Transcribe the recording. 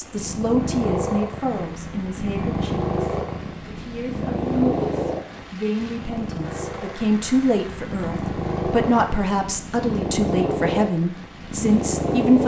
The slow tears made furrows in his haggard cheeks, the tears of remorse, vain repentance, that came too late for earth, but not perhaps utterly too late for heaven, since, even for